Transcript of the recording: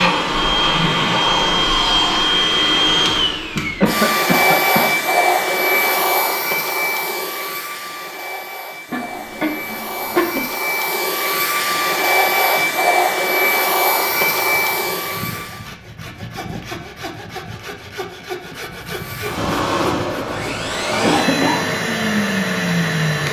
(no speech)